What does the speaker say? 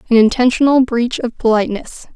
an intentional breach of politeness.